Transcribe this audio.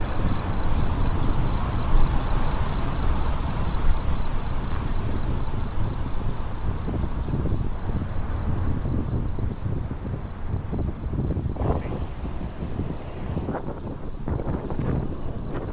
(no speech)